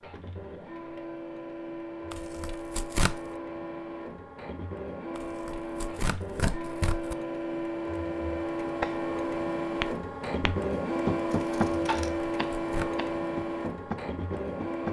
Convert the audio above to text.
(no speech)